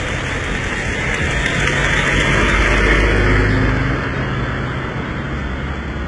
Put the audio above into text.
(no speech)